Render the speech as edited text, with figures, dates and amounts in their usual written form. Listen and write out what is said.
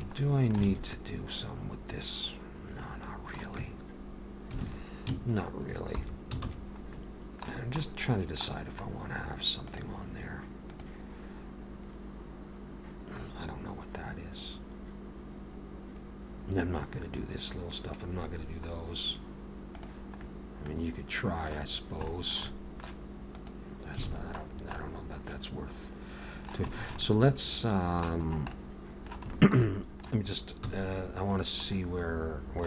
Do I need to do something with this? No, not really. Not really. I'm just trying to decide if I want to have something on there. I don't know what that is. And I'm not going to do this little stuff. I'm not going to do those. I mean, you could try, I suppose. That's not, I don't know that that's worth to. So let's let me just I want to see where